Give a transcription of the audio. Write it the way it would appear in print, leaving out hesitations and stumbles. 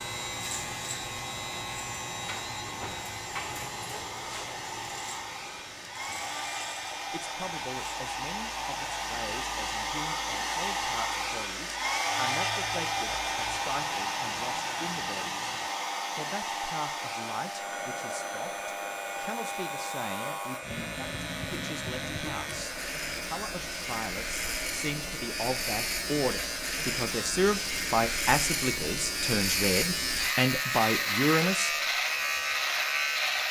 It's probable as many of its rays as impinged on cold parts of bodies are not reflected but stifled and lost in the bodies. For that path of light which is stopped cannot be the same with that which is let pass. The colour of violets seems to be of that order, because their syrup by acid liquors turns red, and by urinous